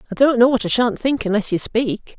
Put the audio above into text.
I don't know what I shan't think unless you speak.